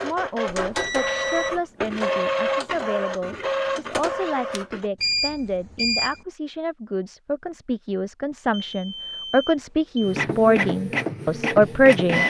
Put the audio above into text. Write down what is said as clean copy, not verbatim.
Moreover, such surplus energy as is available is also likely to be expended in the acquisition of goods for conspicuous consumption or conspicuous hoarding or purging.